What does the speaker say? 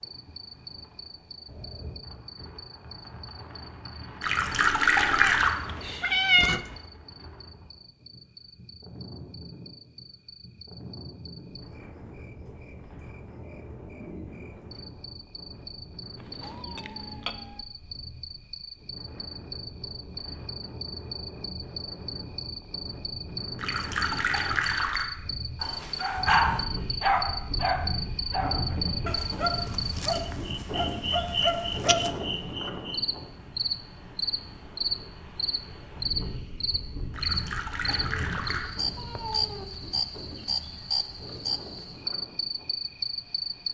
(no speech)